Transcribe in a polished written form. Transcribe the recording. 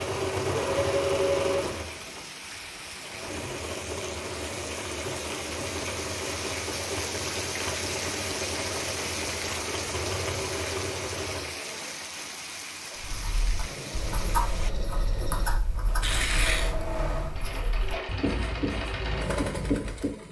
(no speech)